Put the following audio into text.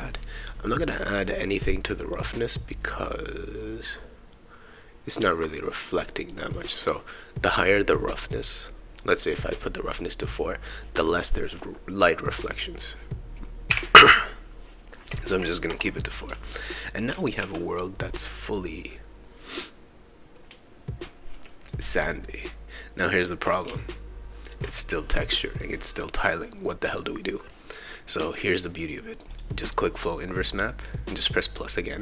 I'm not going to add anything to the roughness because it's not really reflecting that much. So the higher the roughness, let's say if I put the roughness to 4, the less there's light reflections. So I'm just going to keep it to 4. And now we have a world that's fully sandy. Now here's the problem. It's still texturing, it's still tiling. What the hell do we do? So here's the beauty of it. Just click flow inverse map and just press plus again.